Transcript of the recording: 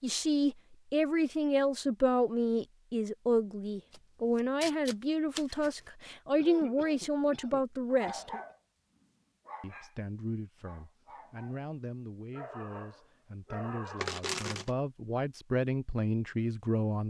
You see, everything else about me is ugly. But when I had a beautiful tusk, I didn't worry so much about the rest. Stand rooted firm, and round them the wave roars and thunders loud, but above, wide-spreading plane trees grow on